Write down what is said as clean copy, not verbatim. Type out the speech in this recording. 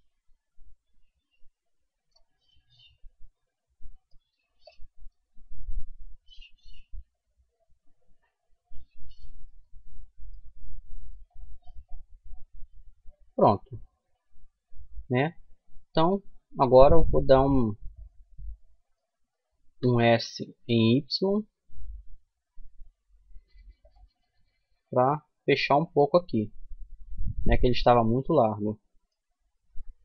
Pronto, né? Então agora eu vou dar um S em Y para fechar um pouco aqui, né? Que ele estava muito largo.